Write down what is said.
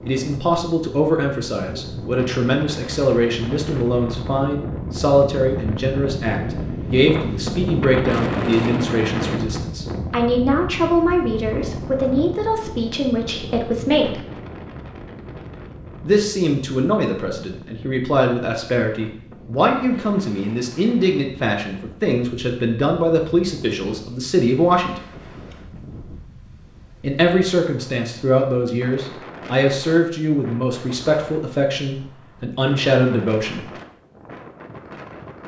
It is impossible to overemphasize what a tremendous acceleration Mr. Malone's fine, solitary, and generous act gave to the speedy breakdown of the administration's resistance. I need not trouble my readers with the neat little speech in which it was made. This seemed to annoy the president, and he replied with asperity, "Why do you come to me in this indignant fashion for things which have been done by the police officials of the city of Washington? In every circumstance throughout those years, I have served you with the most respectful affection and unshadowed devotion.